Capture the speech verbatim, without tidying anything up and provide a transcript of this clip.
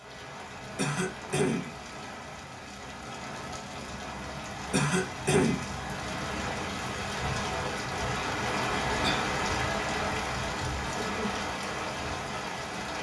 (no speech)